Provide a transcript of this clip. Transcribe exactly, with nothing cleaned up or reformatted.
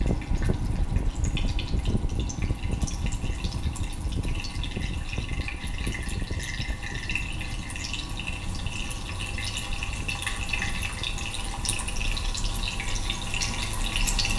(no speech)